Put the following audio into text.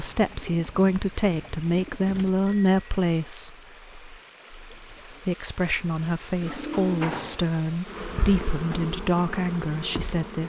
steps he is going to take to make them learn their place. The expression on her face, always stern, deepened into dark anger as she said this.